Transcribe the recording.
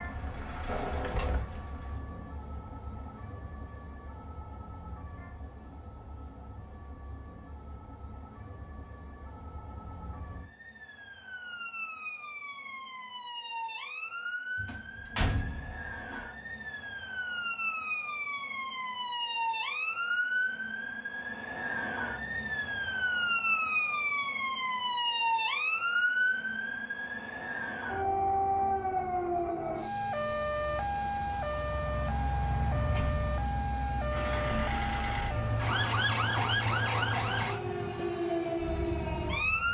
(no speech)